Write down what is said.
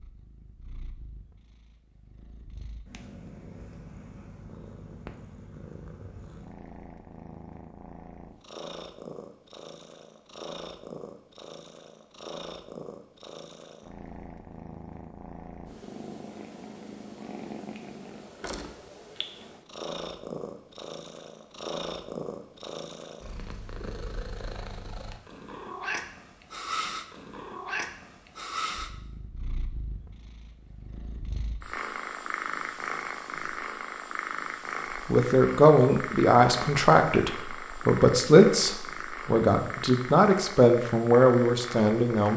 With their going, the ice contracted, but slits did not expand from where we were standing now.